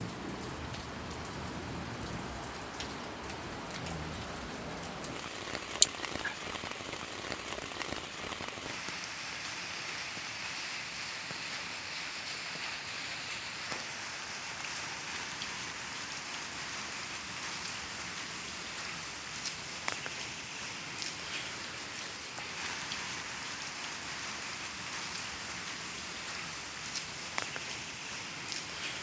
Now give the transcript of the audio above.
(no speech)